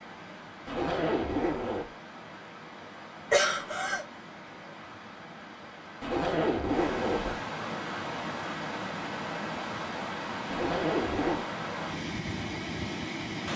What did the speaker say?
(no speech)